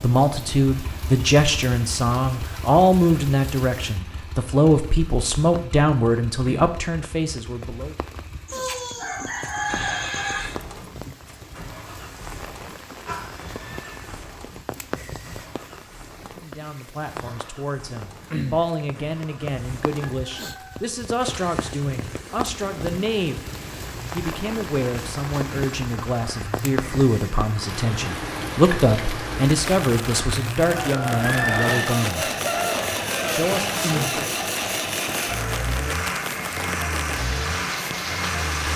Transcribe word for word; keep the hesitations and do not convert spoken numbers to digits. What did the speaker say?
The multitude, the gesture and song, all moved in that direction. The flow of people smote downward until the upturned faces were below. Down the platforms towards him, bawling again and again in good English, "This is Ostrog's doing! Ostrog the knave!" He became aware of someone urging a glass of clear fluid upon his attention, looked up, and discovered this was a dark young man in a yellow garment. Show us